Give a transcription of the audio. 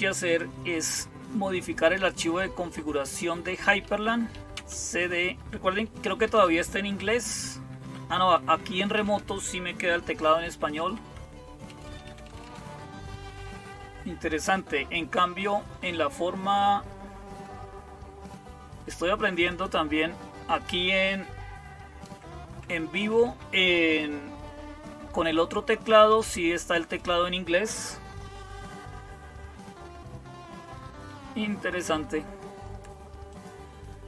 que hacer es modificar el archivo de configuración de Hyperland cd. Recuerden, creo que todavía está en inglés. Ah, no, aquí en remoto sí me queda el teclado en español. Interesante. En cambio, en la forma... Estoy aprendiendo también aquí en vivo. Con el otro teclado sí está el teclado en inglés. Interesante.